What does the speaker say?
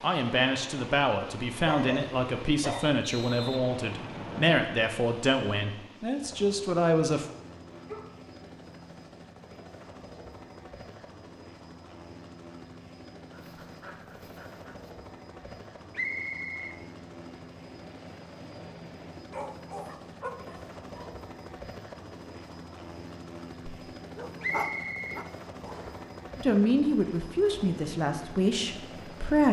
I am banished to the bower, to be found in it like a piece of furniture whenever wanted. Merit, therefore, don't win. That's just what I was I don't mean he would refuse me this last wish.